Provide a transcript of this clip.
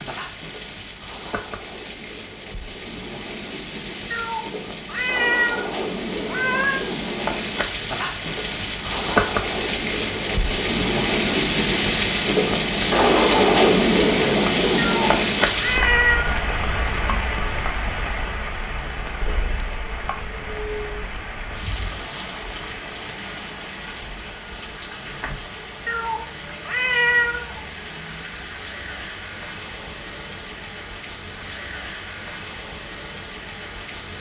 (no speech)